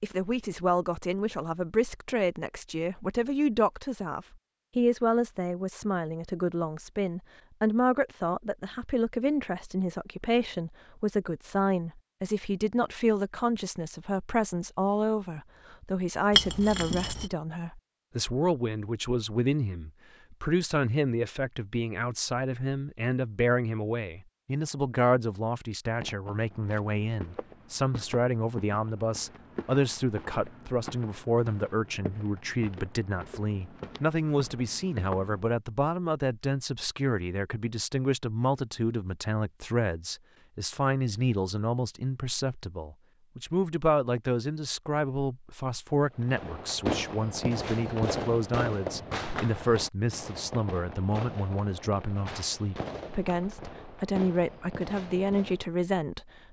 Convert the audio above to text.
If the wheat is well got in, we shall have a brisk trade next year, whatever you doctors have." He as well as they was smiling at a good long spin, and Margaret thought that the happy look of interest in his occupation was a good sign, as if he did not feel the consciousness of her presence all over, though his eyes had never rested on her. This whirlwind which was within him produced on him the effect of being outside of him and of bearing him away. Municipal guards of lofty stature were making their way in, some striding over the omnibus, others through the cut, thrusting before them the urchin, who retreated but did not flee. Nothing was to be seen, however, but at the bottom of that dense obscurity there could be distinguished a multitude of metallic threads, as fine as needles and almost imperceptible, which moved about like those indescribable phosphoric networks which one sees beneath one's closed eyelids in the first mists of slumber at the moment when one is dropping off to sleep. Up against, at any rate I could have the energy to resent,